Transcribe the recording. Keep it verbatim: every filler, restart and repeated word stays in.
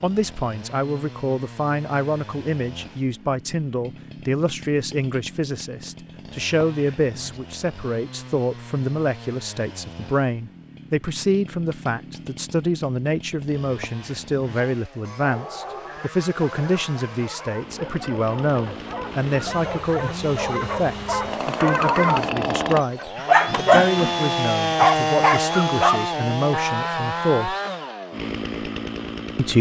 On this point I will recall the fine ironical image used by Tyndall, the illustrious English physicist, to show the abyss which separates thought from the molecular states of the brain. They proceed from the fact that studies on the nature of the emotions are still very little advanced. The physical conditions of these states are pretty well known, and their psychical and social effects have been abundantly described, but very little is known as to what distinguishes an emotion from a thought.